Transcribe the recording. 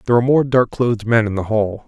There were more dark-clothed men in the hall.